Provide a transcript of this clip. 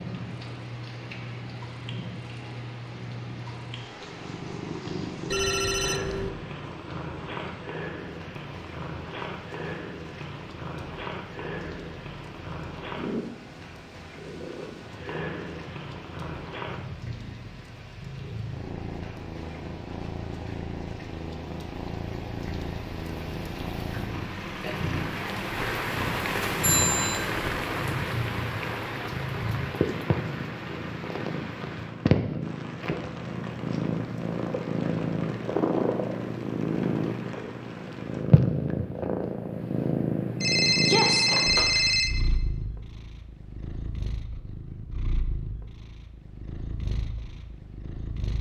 (no speech)